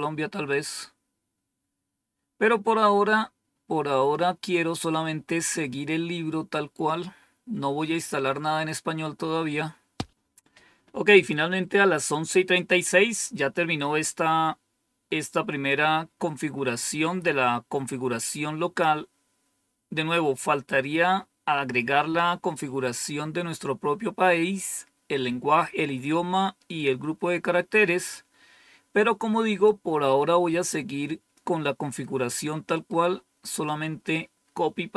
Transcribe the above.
Colombia tal vez. Pero por ahora quiero solamente seguir el libro tal cual. No voy a instalar nada en español todavía. Ok, finalmente a las 11:36 ya terminó esta primera configuración de la configuración local. De nuevo, faltaría agregar la configuración de nuestro propio país, el lenguaje, el idioma y el grupo de caracteres. Pero como digo, por ahora voy a seguir con la configuración tal cual, solamente copy.